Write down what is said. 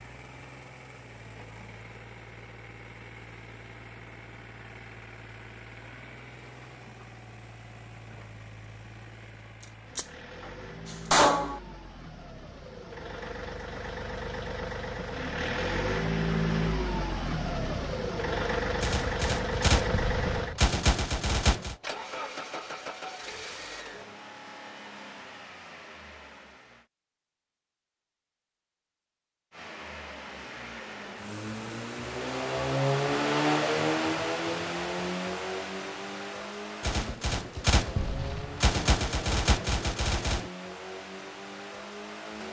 (no speech)